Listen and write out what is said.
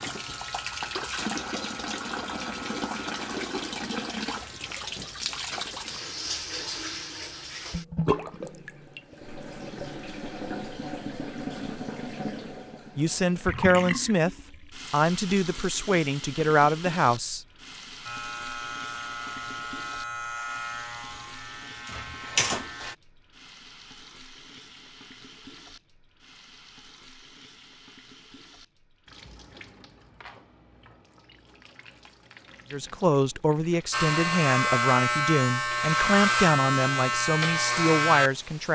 You send for Carolyn Smith. I'm to do the persuading to get her out of the house. Closed over the extended hand of Roniki Doon and clamped down on them like so many steel wires contracted.